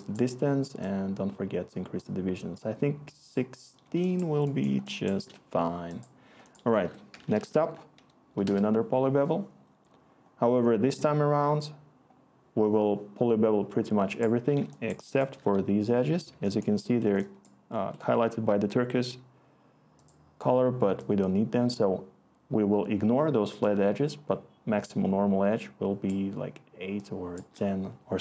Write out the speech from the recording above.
distance, and don't forget to increase the divisions. I think 16 will be just fine. All right, next up, we do another polybevel. However, this time around, we will polybevel pretty much everything except for these edges. As you can see, they're highlighted by the turquoise color, but we don't need them, so we will ignore those flat edges, but maximum normal edge will be like 8 or 10 or